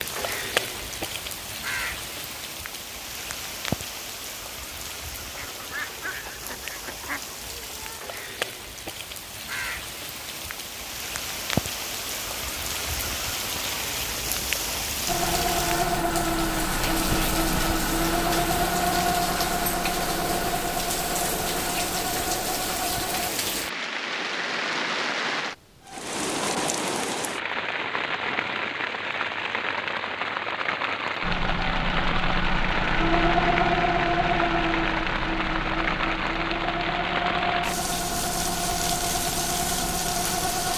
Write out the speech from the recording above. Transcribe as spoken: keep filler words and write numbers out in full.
(no speech)